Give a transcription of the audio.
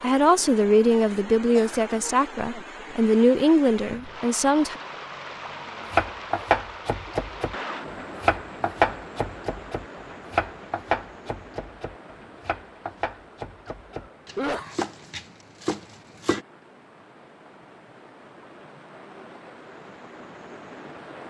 I had also the reading of the Bibliotheca Sacra and the New Englander, and sometimes...